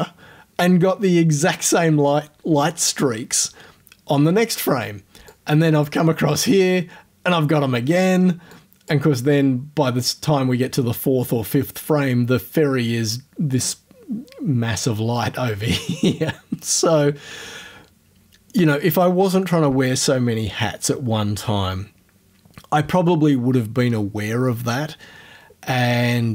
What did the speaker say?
and got the exact same light streaks on the next frame. And then I've come across here and I've got them again. And of course then by the time we get to the 4th or 5th frame, the ferry is this mass of light over here. So, you know, if I wasn't trying to wear so many hats at one time, I probably would have been aware of that. And